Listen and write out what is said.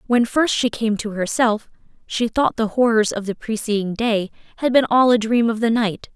When first she came to herself, she thought the horrors of the preceding day had been all a dream of the night.